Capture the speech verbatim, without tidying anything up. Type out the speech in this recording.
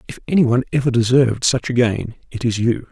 If anyone ever deserved such a gain, it is you.